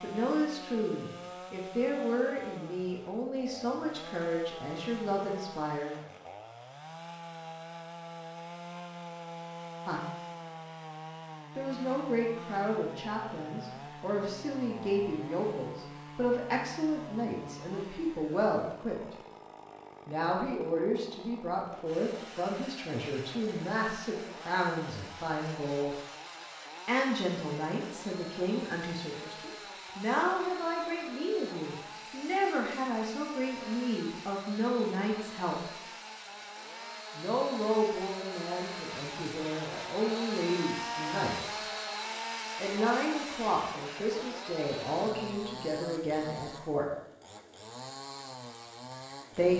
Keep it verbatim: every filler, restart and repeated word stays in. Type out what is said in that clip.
To know this truly, if there were in me only so much courage as your love inspired, ah, there was no great crowd of chaplains, or of silly gaping yokels, but of excellent knights and of people well equipped. Now he orders to be brought forth from his treasure two massive crowns of fine gold. And, gentle knight, said the king unto Sir Tristram, now have I great need of you. Never had I so great need of no knight's help. No low-born man can enter there, but only ladies and knights. At nine o'clock on Christmas Day all came together again at court. They